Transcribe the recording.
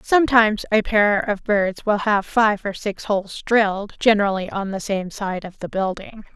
Sometimes a pair of birds will have 5 or 6 holes drilled, generally on the same side of the building.